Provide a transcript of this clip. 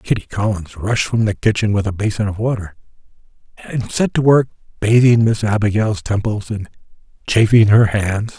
Kitty Collins rushed from the kitchen with a basin of water, and set to work bathing Miss Abigail's temples and chafing her hands.